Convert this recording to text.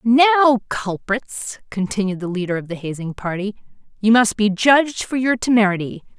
"Now, culprits," continued the leader of the hazing party, "you must be judged for your temerity.